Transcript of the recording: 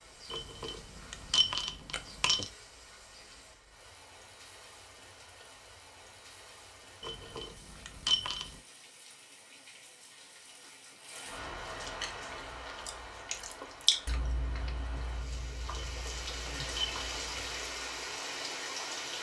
(no speech)